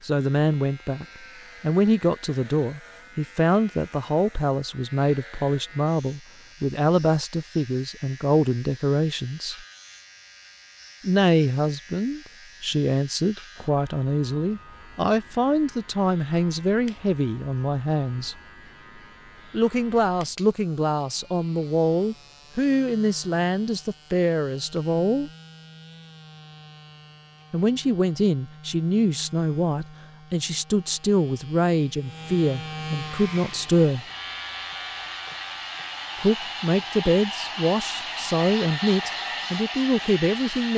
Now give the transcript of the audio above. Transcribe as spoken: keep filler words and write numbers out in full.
So the man went back, and when he got to the door, he found that the whole palace was made of polished marble, with alabaster figures and golden decorations. "Nay, husband," she answered, quite uneasily, "I find the time hangs very heavy on my hands. Looking glass, looking glass on the wall, who in this land is the fairest of all?" And when she went in, she knew Snow White, and she stood still with rage and fear, and could not stir. "Cook, make the beds, wash, sew and knit, and if you will keep everything